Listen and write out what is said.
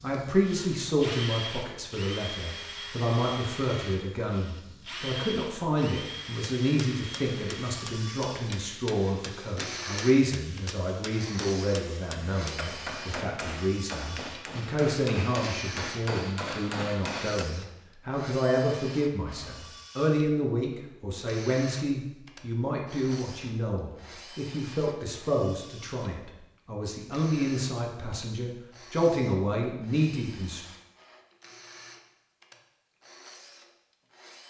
I had previously sought in my pockets for the letter, that I might refer to it again, but I could not find it, and was uneasy to think that it must have been dropped in the straw of the coach. I reasoned, as I had reasoned already without knowing it, the fact of reasoning, in case any harm should befall him through my not going, how could I ever forgive myself? Early in the week, or say Wednesday, you might do what you know of, if you felt disposed to try it. I was the only inside passenger, jolting away, knee-deep in